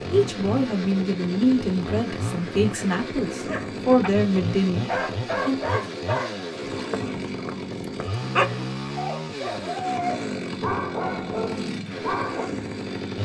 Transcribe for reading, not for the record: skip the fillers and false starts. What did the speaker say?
Each boy had been given meat and bread, some cakes and apples for their midday meal.